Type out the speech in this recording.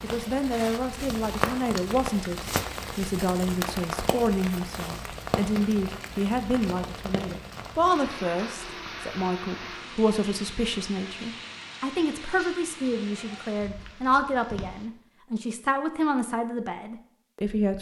It was then that I rushed in like a tornado, wasn't it? Mr. Darling would say, scorning himself. And indeed, he had been like a tornado. Father first, said Michael, who was of a suspicious nature. I think it's perfectly smooth, she declared, and I'll get up again. And she sat with him on the side of the bed. If he had